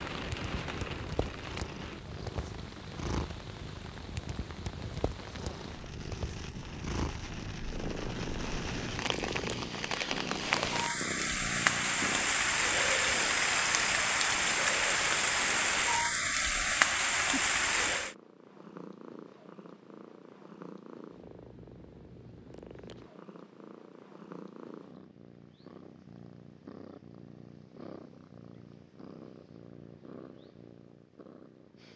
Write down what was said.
(no speech)